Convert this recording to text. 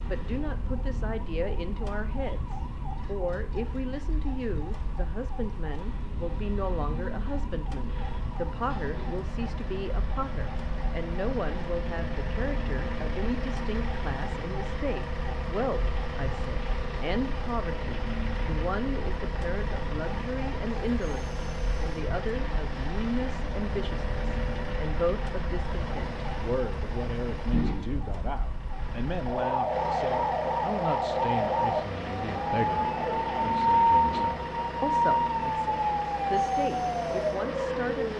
But do not put this idea into our heads, for if we listen to you, the husbandman will be no longer a husbandman. The potter will cease to be a potter, and no one will have the character of any distinct class in the state. Wealth, I say, and poverty. The one is the parent of luxury and indolence, and the other of meanness and viciousness, and both of discontent. Word of what Eric means to do got out, and men laughed and said, I will not stay in prison and be a beggar. Also, I said, the state, if once started